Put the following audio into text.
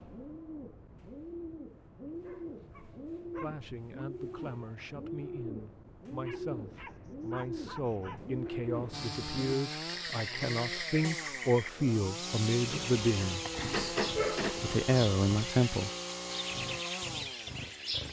Clashing and the clamor shut me in. Myself, my soul, in chaos disappears. I cannot think or feel amid the din. With the arrow in my temple.